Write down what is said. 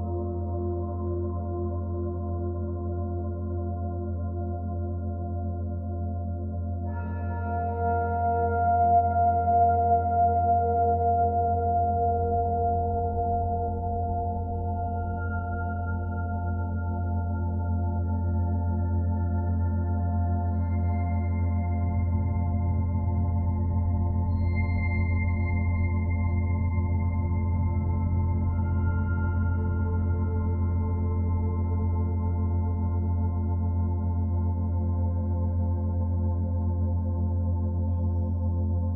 (no speech)